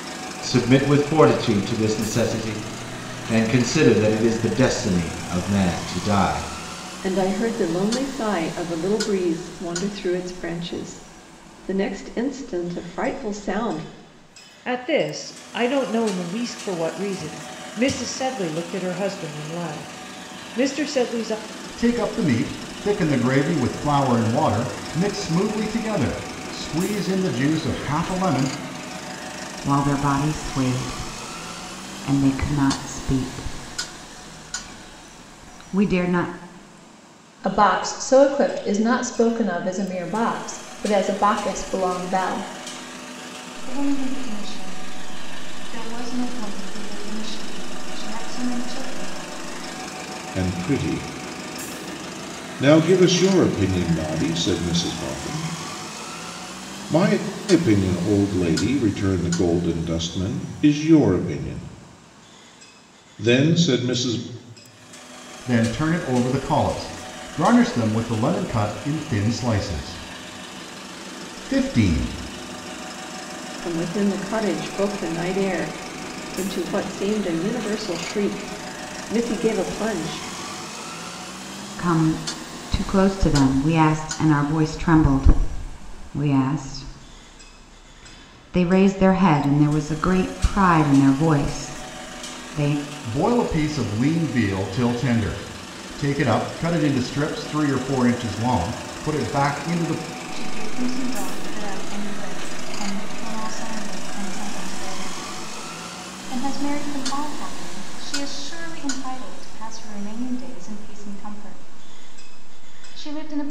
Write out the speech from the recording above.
Submit with fortitude to this necessity, and consider that it is the destiny of man to die. And I heard the lonely sigh of a little breeze wander through its branches. The next instant a frightful sound. At this, I don't know in the least for what reason, Mrs. Sedley looked at her husband and laughed. Mr. Sedley's up. Take up the meat, thicken the gravy with flour and water, mix smoothly together. Squeeze in the juice of half a lemon. While their bodies swayed, and they could not speak. We dared not. A box so equipped is not spoken of as a mere box, but as a Bacchus belonged thou. There was no point of the definition. She had so many children. And pretty. Now give us your opinion, Noddy, said Mrs. Boffin. My opinion, old lady, returned the Golden Dustman, is your opinion. Then, said Mrs. Then turn it over the collops. Garnish them with the lemon cut in thin slices. 15. From within the cottage broke the night air into what seemed a universal shriek. Missy gave a plunge. Come too close to them, we asked, and our voice trembled. We asked. They raised their head, and there was a great pride in their voice. They boil a piece of lean veal till tender. Take it up, cut it into strips 3 or 4 inches long, put it back into the... And has married them all happily. She is surely entitled to pass her remaining days in peace and comfort. She lived in a